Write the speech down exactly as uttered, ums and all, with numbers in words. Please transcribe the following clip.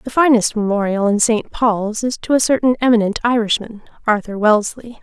The finest memorial in Saint Paul's is to a certain eminent Irishman, Arthur Wellesley,